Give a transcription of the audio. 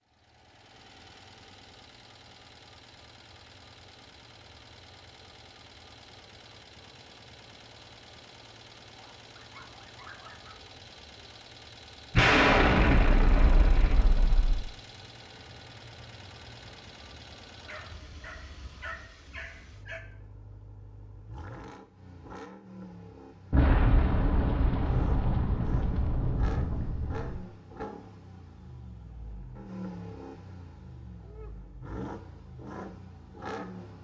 (no speech)